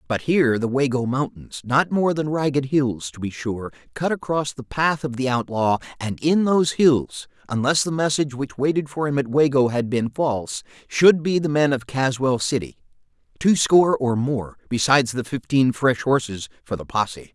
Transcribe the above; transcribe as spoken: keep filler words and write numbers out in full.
But here the Wago Mountains, not more than ragged hills to be sure, cut across the path of the outlaw, and in those hills, unless the message which waited for him at Wago had been false, should be the men of Caswell City, two score or more, besides the fifteen fresh horses for the posse.